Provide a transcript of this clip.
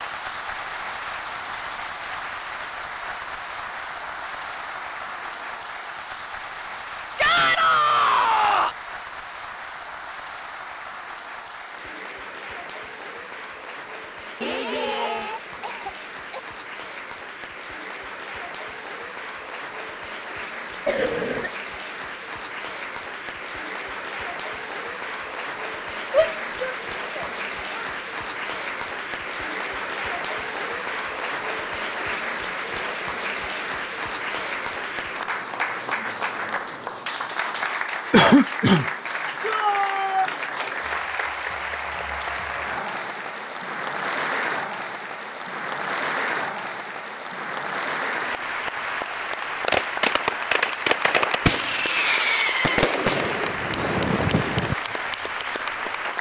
(no speech)